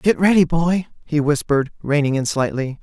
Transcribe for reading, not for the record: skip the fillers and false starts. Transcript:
"Get ready, boy," he whispered, reining in slightly.